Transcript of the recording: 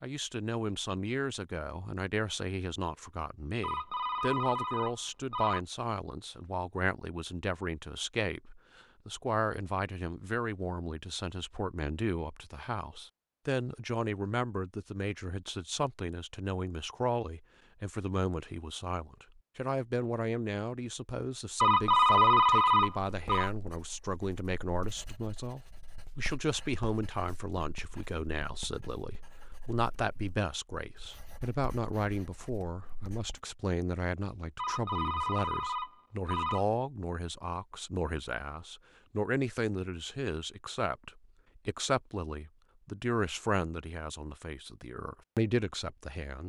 I used to know him some years ago, and I dare say he has not forgotten me." Then, while the girl stood by in silence, and while Grantley was endeavoring to escape, the squire invited him very warmly to send his portmanteau up to the house. Then Johnny remembered that the Major had said something as to knowing Miss Crawley, and for the moment he was silent. "Should I have been what I am now, do you suppose, if some big fellow had taken me by the hand when I was struggling to make an artist of myself?" "We shall just be home in time for lunch if we go now," said Lily. "Will not that be best, Grace? And about not writing before, I must explain that I had not liked to trouble you with letters. Nor his dog, nor his ox, nor his ass, nor anything that is his, except, Lily, the dearest friend that he has on the face of the earth." And he did accept the hand,